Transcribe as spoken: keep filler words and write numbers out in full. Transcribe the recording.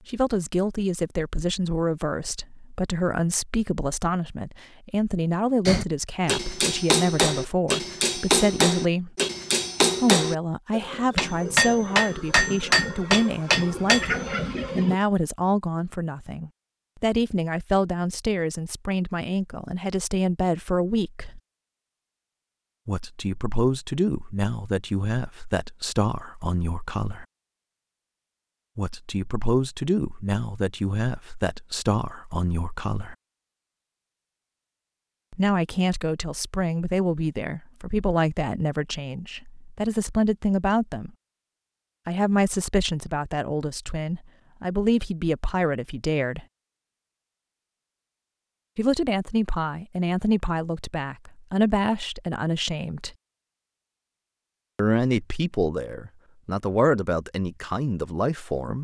She felt as guilty as if their positions were reversed, but to her unspeakable astonishment, Anthony not only lifted his cap, which he had never done before, but said easily, "Oh, Marilla, I have tried so hard to be patient to win Anthony's liking, and now it has all gone for nothing. That evening I fell downstairs and sprained my ankle and had to stay in bed for a week." "What do you propose to do now that you have that star on your collar? What do you propose to do now that you have that star on your collar?" "Now I can't go till spring, but they will be there, for people like that never change. That is the splendid thing about them. I have my suspicions about that oldest twin. I believe he'd be a pirate if he dared." She looked at Anthony Pye, and Anthony Pye looked back, unabashed and unashamed. "There are any people there, not a word about any kind of life form."